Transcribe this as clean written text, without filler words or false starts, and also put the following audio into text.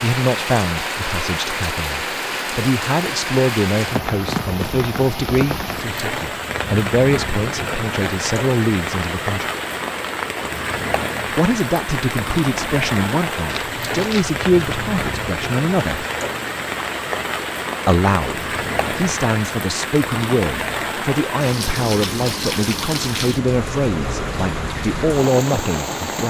he had not found the passage to Cathay, but he had explored the American coast from the 34th degree to Kentucky, and at various points had penetrated several leagues into the country. What is adapted to complete expression in one art generally secures but half expression in another. Aloud. He stands for the spoken word, for the iron power of life that may be concentrated in a phrase, like the all or nothing of